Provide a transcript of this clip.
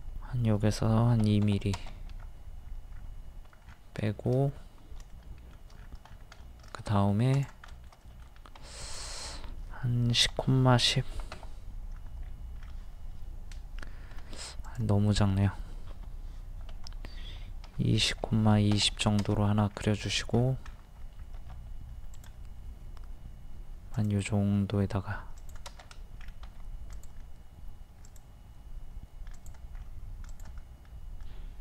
여기서 한 2mm 빼고 그 다음에 한 10,10 너무 작네요. 20,20 정도로 하나 그려주시고 한 요 정도에다가